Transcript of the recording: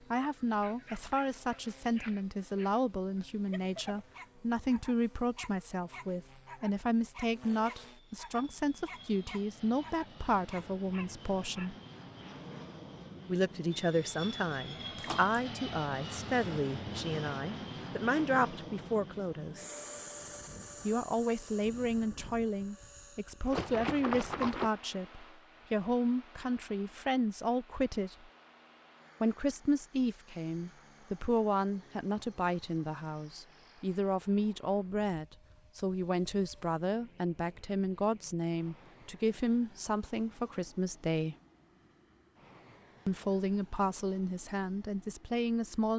I have now, as far as such a sentiment is allowable in human nature, nothing to reproach myself with, and if I mistake not, a strong sense of duty is no bad part of a woman's portion." We looked at each other some time, eye to eye, steadily, she and I, but mine dropped before Clodagh's. "You are always labouring and toiling, exposed to every risk and hardship, your home, country, friends, all quitted." When Christmas Eve came, the poor one had not a bite in the house, either of meat or bread, so he went to his brother and begged him in God's name to give him something for Christmas Day. Unfolding a parcel in his hand, and displaying a small